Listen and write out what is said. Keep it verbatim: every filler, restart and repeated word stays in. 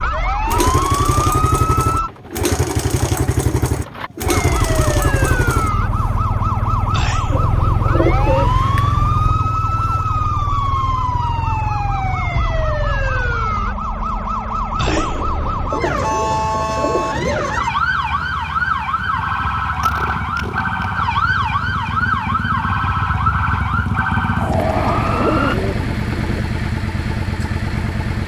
(no speech)